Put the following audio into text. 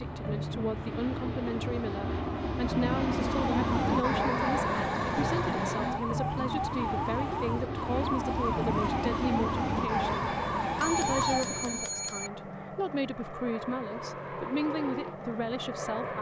vindictiveness toward the uncomplimentary Miller, and now Mrs. Tilbury had the notion into his head, it presented itself to him as a pleasure to do the very thing that would cause Mr. Tilbury the most deadly mortification, and a pleasure of a complex kind, not made up of crude malice, but mingling with it the relish of self